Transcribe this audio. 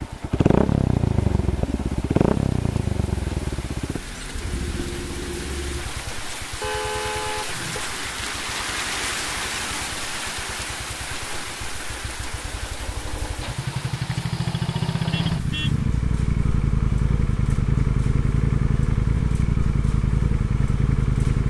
(no speech)